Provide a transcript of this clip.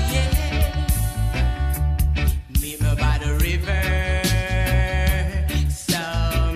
(no speech)